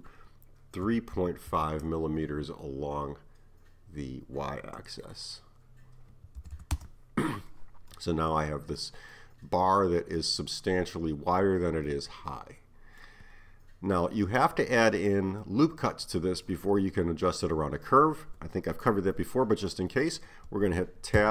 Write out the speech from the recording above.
3.5 millimeters along the y-axis. So now I have this bar that is substantially wider than it is high. Now you have to add in loop cuts to this before you can adjust it around a curve. I think I've covered that before, but just in case, we're going to hit Tab